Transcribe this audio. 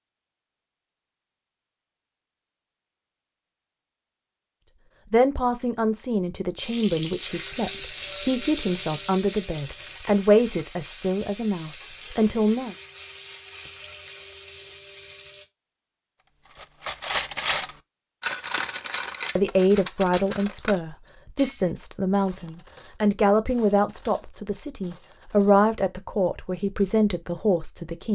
Then, passing unseen into the chamber in which he slept, he hid himself under the bed, and waited as still as a mouse, until night. By the aid of bridle and spur, distanced the mountain, and galloping without stop to the city, arrived at the court, where he presented the horse to the King.